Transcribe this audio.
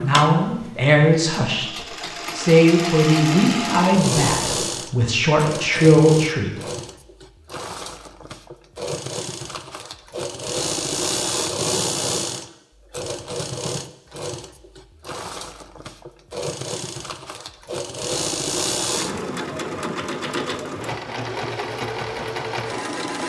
Now, air is hushed, save for the weak-eyed bat with short, shrill shriek.